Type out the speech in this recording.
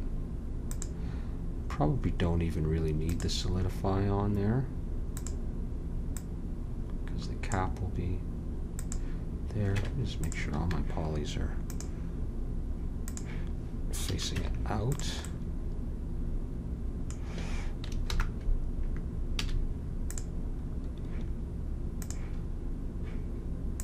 Probably don't even really need the solidify on there, because the cap will be there. Just make sure all my polys are facing it out.